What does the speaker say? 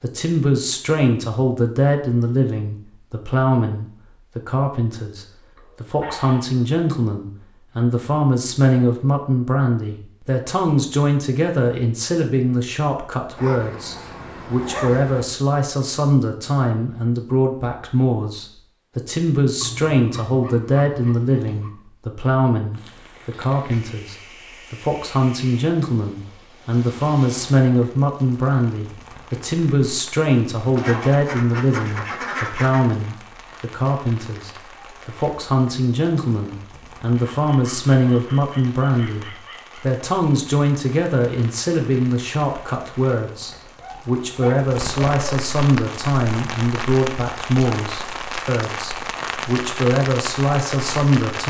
The timbers strain to hold the dead and the living, the ploughmen, the carpenters, the fox-hunting gentlemen, and the farmers smelling of mutton brandy. Their tongues join together in syllabing the sharp-cut words, which forever slice asunder time and the broad-backed moors. The timbers strain to hold the dead and the living, the ploughmen, the carpenters, the fox-hunting gentlemen, and the farmers smelling of mutton brandy. The timbers strain to hold the dead and the living, the ploughmen, the carpenters, the fox-hunting gentlemen, and the farmers smelling of mutton brandy. Their tongues join together in syllabing the sharp-cut words, which forever slice asunder time and the broad-backed moors. Birds, which forever slice asunder time